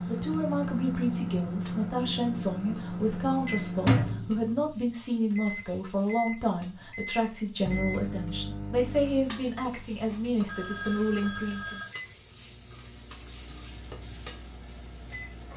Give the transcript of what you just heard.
The two remarkably pretty girls, Natasha and Sonya, with Count Rostóv, who had not been seen in Moscow for a long time, attracted general attention. They say he has been acting as minister to some ruling prince.